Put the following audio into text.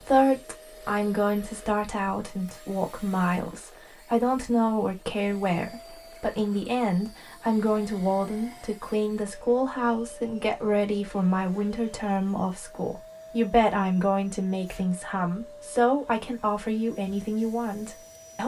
Third, I'm going to start out and walk miles. I don't know or care where, but in the end, I'm going to Walden to clean the schoolhouse and get ready for my winter term of school. You bet I'm going to make things hum, so I can offer you anything you want.